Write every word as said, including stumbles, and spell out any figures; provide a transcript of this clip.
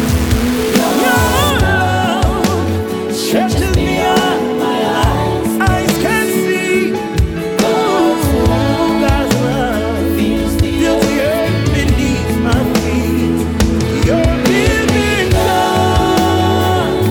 (no speech)